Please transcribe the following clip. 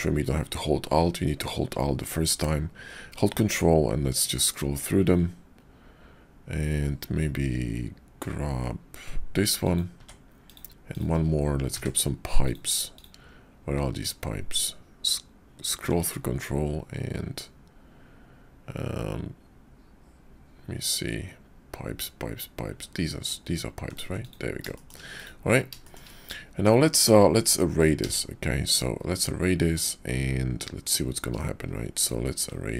You don't have to hold Alt, you need to hold Alt the first time. Hold Control and let's just scroll through them. And maybe grab this one. And one more, let's grab some pipes. Where are these pipes? Scroll through Control and let me see. Pipes. These are pipes, right? There we go. All right. And now let's array this. Okay, so let's array this and let's see what's gonna happen, right? So let's array